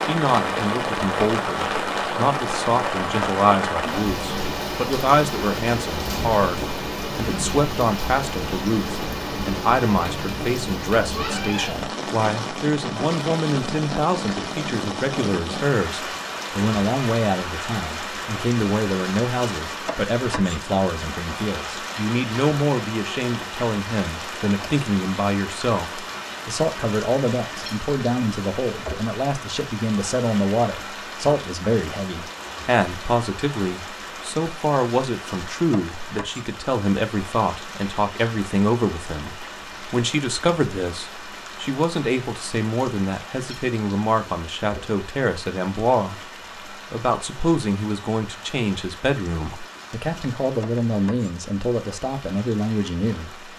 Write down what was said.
King Arthur looked at him boldly, not with soft and gentle eyes like Ruth's, but with eyes that were handsome and hard, and had swept on past him to Ruth, and itemized her face and dress and station. "Why, there isn't one woman in 10,000 with features as regular as hers." They went a long way out of the town, and came to where there were no houses, but ever so many flowers and green fields. "You need no more be ashamed of telling him than of thinking them by yourself." The salt covered all the decks and poured down into the hold, and at last the ship began to settle in the water. Salt was very heavy. And, positively, so far was it from true that she could tell him every thought and talk everything over with him. When she discovered this, she wasn't able to say more than that hesitating remark on the chateau terrace at Amboise, about supposing he was going to change his bedroom. The captain called the little Melmaeans and told it to stop in every language he knew.